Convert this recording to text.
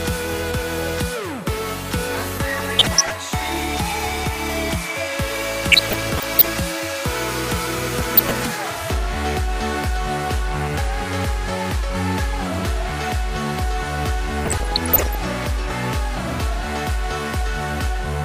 (no speech)